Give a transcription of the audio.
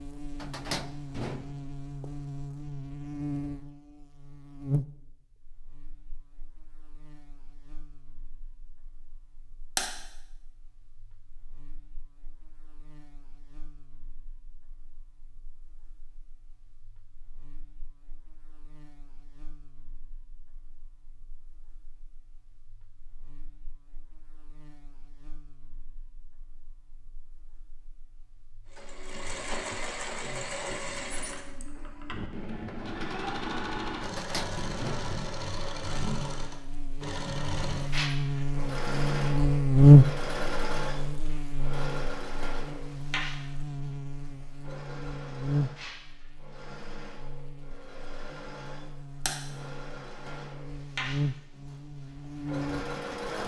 (no speech)